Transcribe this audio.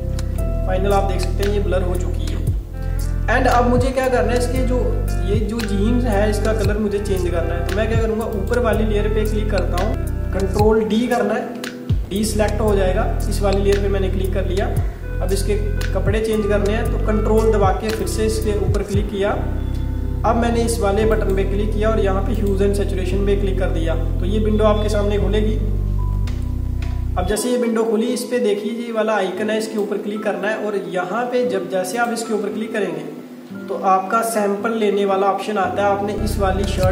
Final आप देख सकते हैं ये ब्लर हो चुकी है। एंड अब मुझे क्या करना है, इसके ये जो जीन्स है इसका कलर मुझे चेंज करना है। तो मैं क्या करूँगा, ऊपर वाली लेयर पे क्लिक करता हूँ, कंट्रोल D करना है, D सिलेक्ट हो जाएगा। इस वाली लेयर पे मैंने क्लिक कर लिया। अब इसके कपड़े चेंज करने हैं तो कंट्रोल दबा के फिर से इसके ऊपर क्लिक किया। अब मैंने इस वाले बटन पे क्लिक किया और यहाँ पे ह्यूज एंड सैचुरेशन पे क्लिक कर दिया। तो ये विंडो आपके सामने खुलेगी। अब जैसे ये विंडो खुली, इस पे देखिए ये वाला आइकन है, इसके ऊपर क्लिक करना है और यहाँ पे जैसे आप इसके ऊपर क्लिक करेंगे तो आपका सैंपल लेने वाला ऑप्शन आता है। आपने इस वाली शर्ट